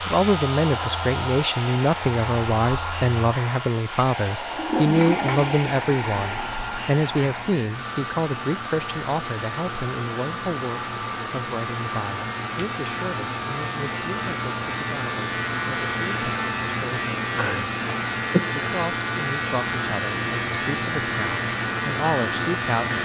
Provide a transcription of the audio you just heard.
Although the men of this great nation knew nothing of our wise and loving Heavenly Father, He knew and loved them every one, and as we have seen, He called a Greek Christian author to help Him in the wonderful work of writing the Bible. Luke assured us in his most beautiful book of the Bible that the true text is written in Greek. We crossed and recrossed each other like the streets of a town, and Olive scooped out